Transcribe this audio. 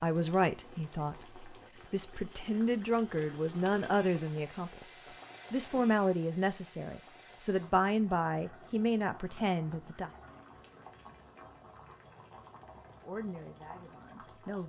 I was right, he thought. This pretended drunkard was none other than the accomplice. This formality is necessary, so that by and by he may not pretend that the ordinary vagabond. No